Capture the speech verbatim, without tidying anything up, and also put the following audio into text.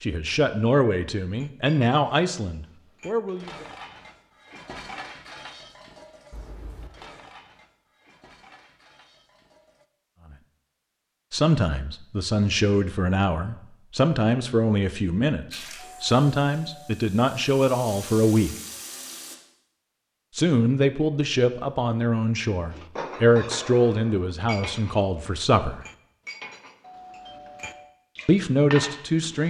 She has shut Norway to me, and now Iceland. Where will you go? Sometimes the sun showed for an hour, sometimes for only a few minutes. Sometimes it did not show at all for a week. Soon they pulled the ship up on their own shore. Eric strolled into his house and called for supper. Leif noticed two strange